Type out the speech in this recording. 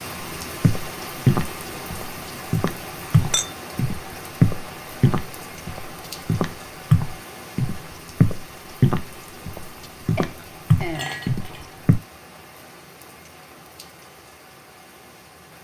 Evet.